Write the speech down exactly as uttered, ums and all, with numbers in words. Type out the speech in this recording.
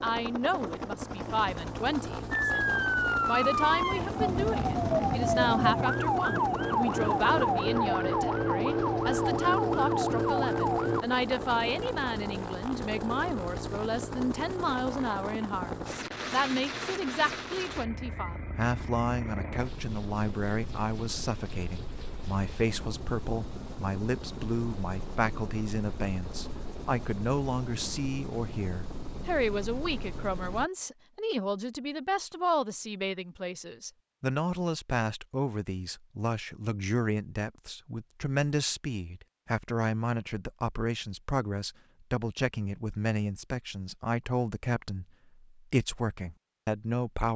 "I know it must be five and twenty," said he. "By the time we have been doing it, it is now half after one. We drove out of the inn yard at Tetbury as the town clock struck eleven, and I defy any man in England to make my horse go less than ten miles an hour in harness. That makes it exactly twenty-five." Half lying on a couch in the library, I was suffocating. My face was purple, my lips blue, my faculties in abeyance. I could no longer see or hear. "Harry was a week at Cromer once, and he holds it to be the best of all the sea-bathing places." The Nautilus passed over these lush, luxuriant depths with tremendous speed. After I monitored the operation's progress, double-checking it with many inspections, I told the captain, "It's working." I had no power